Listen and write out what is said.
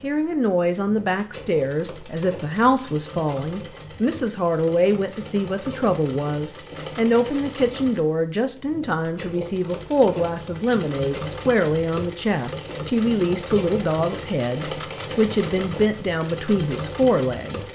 Hearing a noise on the back stairs, as if the house was falling, Mrs. Hardaway went to see what the trouble was, and opened the kitchen door just in time to receive a full glass of lemonade squarely on the chest. She released the little dog's head, which had been bent down between his forelegs.